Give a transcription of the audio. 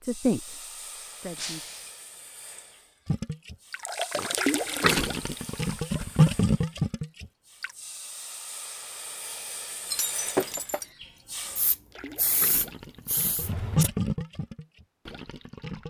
to think, said he.